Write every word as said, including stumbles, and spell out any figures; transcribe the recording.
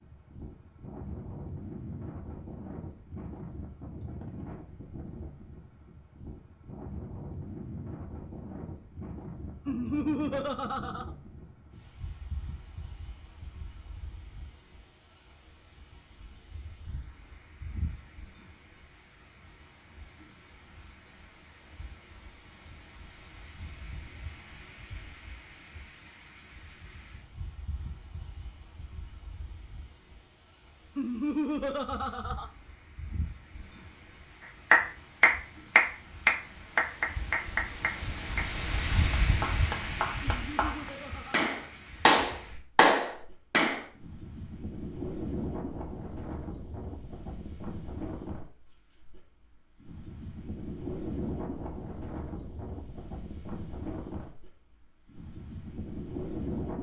(no speech)